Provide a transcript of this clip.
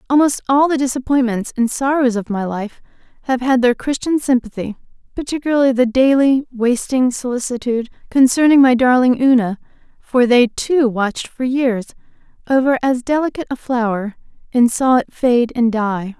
Almost all the disappointments and sorrows of my life have had their Christian sympathy, particularly the daily, wasting solicitude concerning my darling Una, for they too watched for years over as delicate a flower and saw it fade and die.